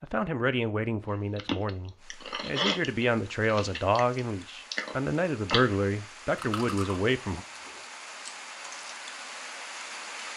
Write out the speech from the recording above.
I found him ready and waiting for me next morning, as eager to be on the trail as a dog in leash. On the night of the burglary, Dr. Wood was away from